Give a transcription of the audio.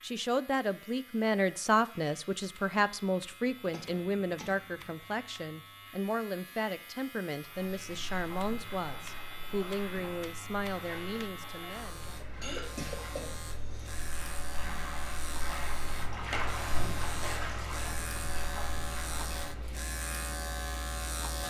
She showed that oblique-mannered softness, which is perhaps most frequent in women of darker complexion and more lymphatic temperament than Mrs. Charmant's was, who lingeringly smile their meanings to men.